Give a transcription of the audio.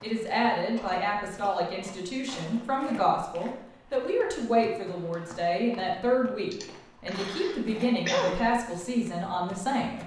It is added by apostolic institution from the gospel that we are to wait for the Lord's Day in that third week and to keep the beginning of the Paschal season on the same.